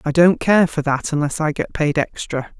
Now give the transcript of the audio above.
I don't care for that unless I get paid extra.